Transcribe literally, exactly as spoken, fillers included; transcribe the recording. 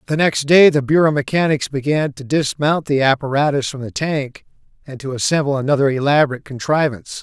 The next day, the Bureau mechanics began to dismount the apparatus from the tank and to assemble another elaborate contrivance.